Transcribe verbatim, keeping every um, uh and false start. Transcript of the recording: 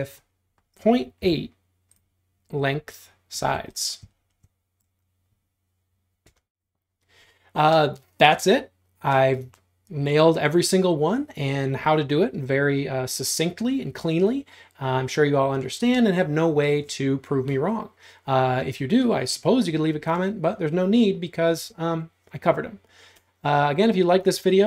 zero point eight length sides. Uh, that's it. I've nailed every single one and how to do it very uh, succinctly and cleanly. Uh, I'm sure you all understand and have no way to prove me wrong. Uh, if you do, I suppose you could leave a comment, but there's no need because um, I covered them. Uh, again, if you like this video,